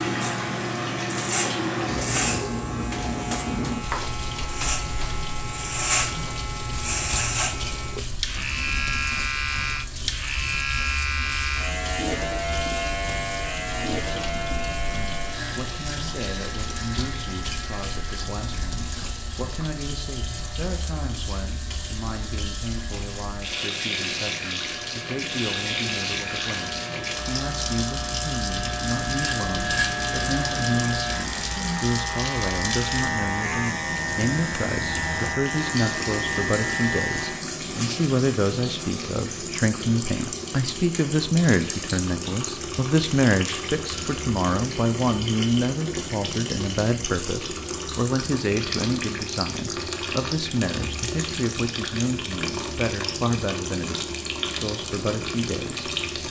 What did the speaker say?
What can I say that will induce you to posit the question? What can I do to save you? There are times when, the mind being painfully alive to acute impressions, a great deal may be noted at a glance. We ask you to continue, not me alone, but him to whom I speak, who is far away and does not know your danger. Name your price, prefer these nuptials for but a few days, and see whether those I speak of shrink from the payment. I speak of this marriage, returned Nicholas, of this marriage fixed for tomorrow by one who never faltered in a bad purpose, or lent his aid to any good design, of this marriage, the history of which is known to you better, far better than it is disclosed for but a few days.